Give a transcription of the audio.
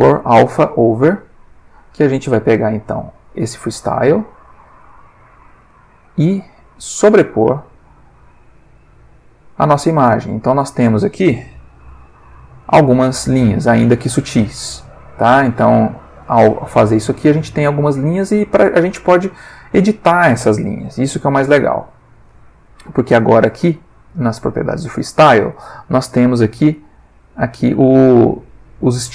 for alpha over, que a gente vai pegar então esse freestyle e sobrepor a nossa imagem. Então nós temos aqui algumas linhas, ainda que sutis, tá? Então ao fazer isso aqui a gente tem algumas linhas e a gente pode editar essas linhas, isso que é o mais legal. Porque agora aqui, nas propriedades do freestyle, nós temos aqui os